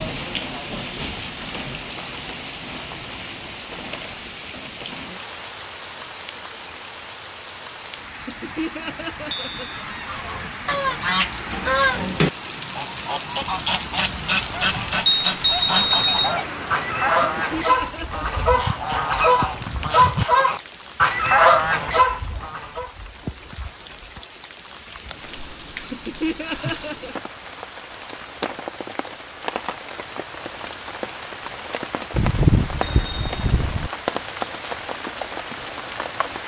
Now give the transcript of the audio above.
(no speech)